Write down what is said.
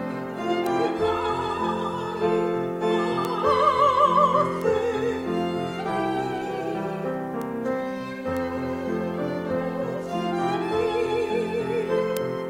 (no speech)